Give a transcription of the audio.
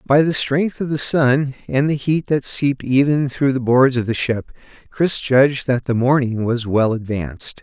By the strength of the sun and the heat that seeped even through the boards of the ship, Chris judged that the morning was well advanced.